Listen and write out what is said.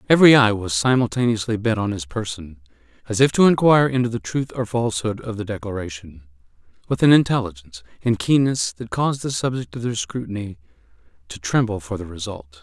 Every eye was simultaneously bent on his person, as if to inquire into the truth or falsehood of the declaration, with an intelligence and keenness that caused the subject of their scrutiny to tremble for the result.